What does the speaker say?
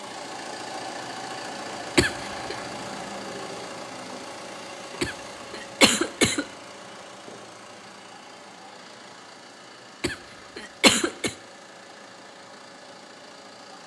(no speech)